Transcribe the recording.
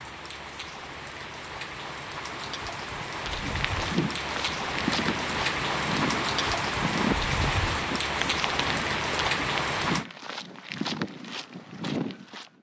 (no speech)